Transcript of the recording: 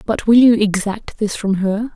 But will you exact this from her?